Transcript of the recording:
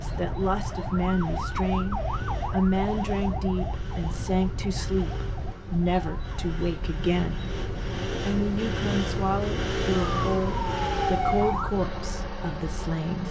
that lust of man restrain, a man drank deep and sank to sleep, never to wake again. And the Yukon swallowed through a hole the cold corpse of the slain.